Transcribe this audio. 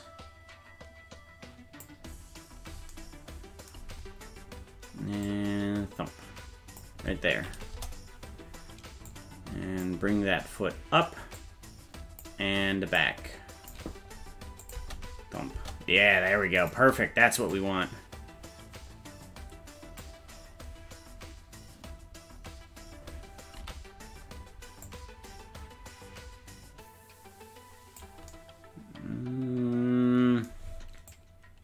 And thump. Right there. And bring that foot up. And back. Thump. Yeah, there we go. Perfect. That's what we want.